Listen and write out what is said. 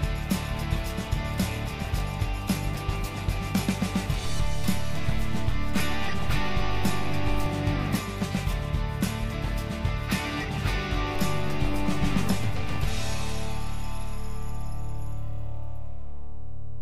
(no speech)